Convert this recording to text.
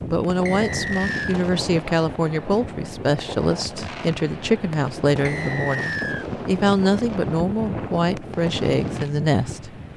But when a white-smocked University of California poultry specialist entered the chicken house later in the morning, he found nothing but normal, white, fresh eggs in the nest.